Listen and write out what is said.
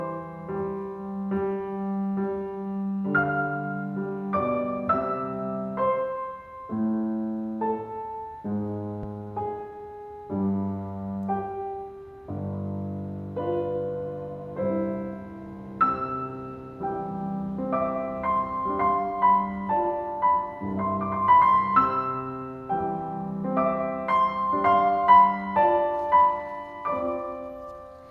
(no speech)